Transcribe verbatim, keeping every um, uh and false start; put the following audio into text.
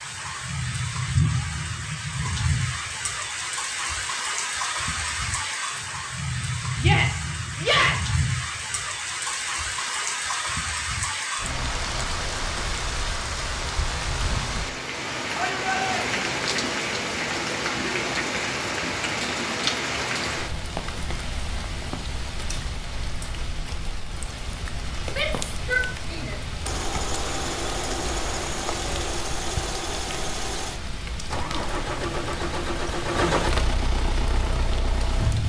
Yes! Yes! Are you ready? Mister Penis.